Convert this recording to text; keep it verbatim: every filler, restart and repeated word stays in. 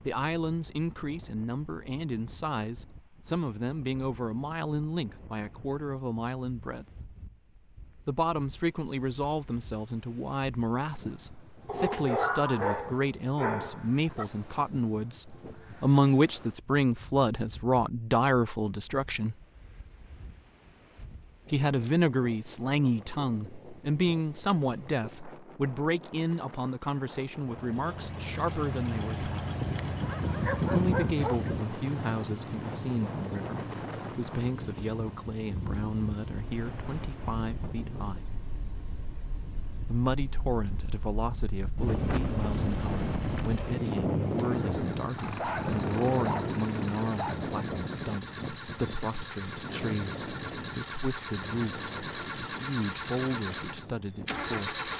The islands increase in number and in size, some of them being over a mile in length by a quarter of a mile in breadth. The bottoms frequently resolve themselves into wide morasses, thickly studded with great elms, maples, and cottonwoods, among which the spring flood has wrought direful destruction. He had a vinegary, slangy tongue, and being somewhat deaf, would break in upon the conversation with remarks sharper than they were taught. Only the gables of a few houses can be seen from the river, whose banks of yellow clay and brown mud are here twenty-five feet high. The muddy torrent, at a velocity of fully eight miles an hour, went eddying and whirling and darting and roaring among the gnarled and blackened stumps, the prostrate trees, their twisted roots, the huge boulders which studded its course,